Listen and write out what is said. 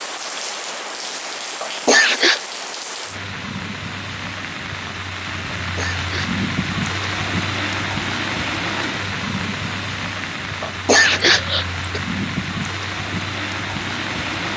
(no speech)